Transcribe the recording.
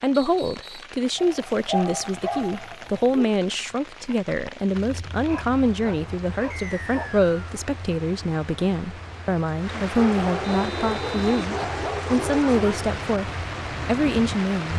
And behold, to the Shoes of Fortune this was the key. The whole man shrunk together, and a most uncommon journey through the hearts of the front row of the spectators now began. For a mind of whom we have not thought for years, and suddenly they stepped forth, every inch a man,